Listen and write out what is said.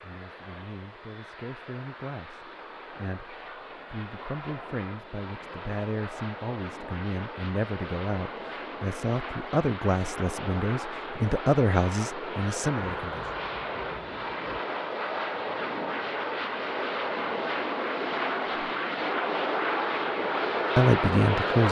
As the wind moved, there was scarcely any glass, and through the crumbling frames by which the bad air seemed always to come in and never to go out, I saw through other glassless windows into other houses in a similar condition. Twilight began to close